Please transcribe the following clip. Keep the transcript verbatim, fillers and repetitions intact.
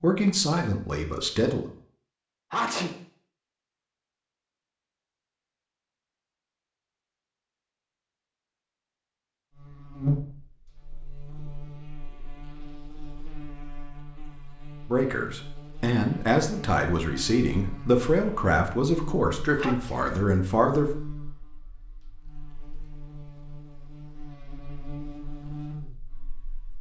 working silently but steadily. Hachi! Breakers, and as the tide was receding, the frail craft was of course drifting farther and farther.